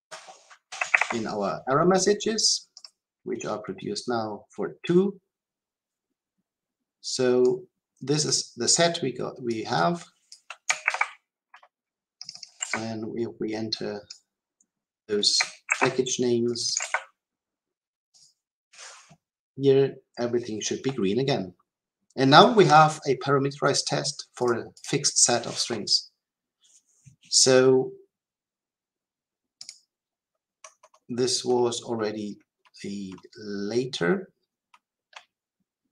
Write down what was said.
in our error messages, which are produced now for 2. So this is the set we have. And if we enter those package names here, everything should be green again. And now we have a parameterized test for a fixed set of strings. So this was already a later